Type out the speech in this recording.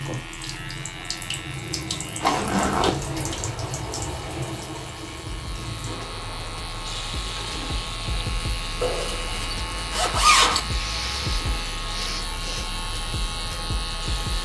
(no speech)